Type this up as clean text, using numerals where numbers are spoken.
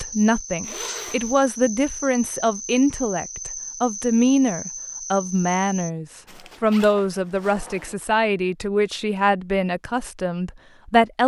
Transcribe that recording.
felt nothing. It was the difference of intellect, of demeanor, of manners, from those of the rustic society to which she had been accustomed, that